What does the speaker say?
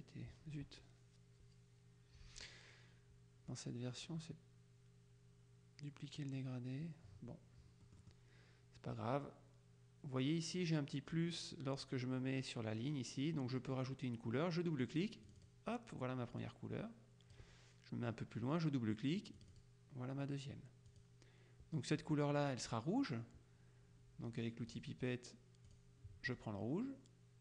Zut. Dans cette version, c'est dupliquer le dégradé. Bon, c'est pas grave. Vous voyez ici, j'ai un petit plus lorsque je me mets sur la ligne ici. Donc je peux rajouter une couleur. Je double-clique. Hop, voilà ma première couleur. Je me mets un peu plus loin, je double-clique. Voilà ma deuxième. Donc cette couleur-là, elle sera rouge. Donc avec l'outil pipette, je prends le rouge.